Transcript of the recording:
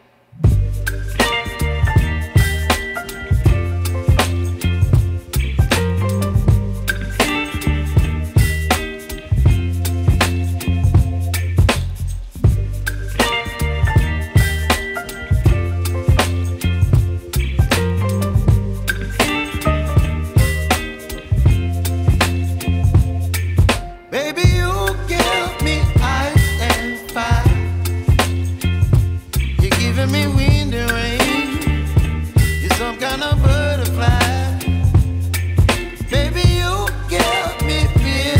Baby, you give me fear.